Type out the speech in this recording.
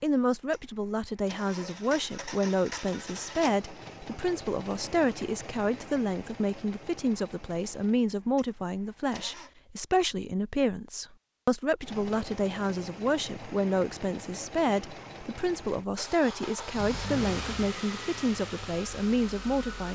In the most reputable latter-day houses of worship, where no expense is spared, the principle of austerity is carried to the length of making the fittings of the place a means of mortifying the flesh, especially in appearance. Most reputable latter-day houses of worship, where no expense is spared, the principle of austerity is carried to the length of making the fittings of the place a means of mortifying